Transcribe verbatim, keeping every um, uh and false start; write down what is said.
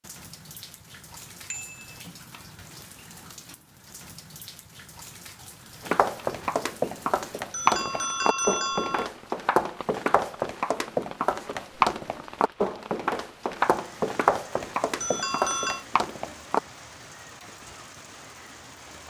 (no speech)